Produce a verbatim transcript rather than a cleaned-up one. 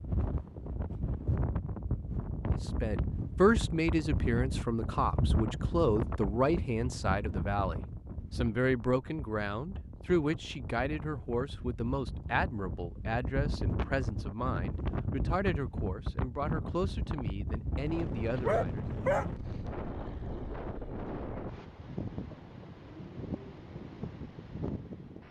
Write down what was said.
Sped first made his appearance from the copse which clothed the right-hand side of the valley, some very broken ground, through which she guided her horse with the most admirable address and presence of mind, retarded her course, and brought her closer to me than any of the other riders.